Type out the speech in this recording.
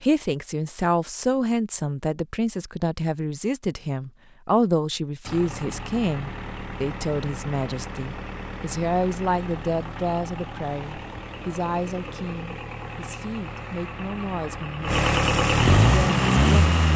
He thinks himself so handsome that the Princess could not have resisted him, although she refused his skin," they told his Majesty. "His hair is like the dead grass of the prairie. His eyes are keen. His feet make no noise when he runs.